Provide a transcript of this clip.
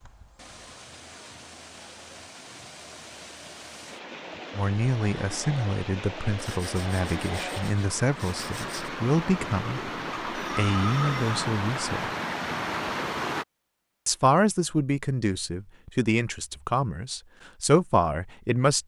More nearly assimilated the principles of navigation in the several states will become a universal resource. As far as this would be conducive to the interest of commerce, so far it must